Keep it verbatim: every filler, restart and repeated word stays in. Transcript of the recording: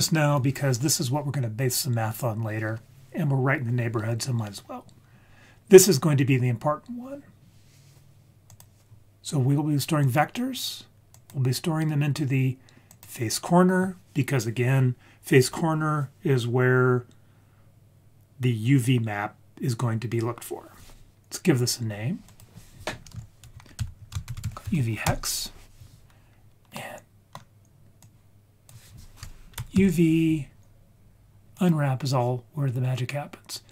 now because this is what we're going to base some math on later, and we're right in the neighborhood, so might as well. This is going to be the important one. So we will be storing vectors. We'll be storing them into the face corner because, again, face corner is where the U V map is going to be looked for. Let's give this a name. U V hex and U V unwrap is all where the magic happens.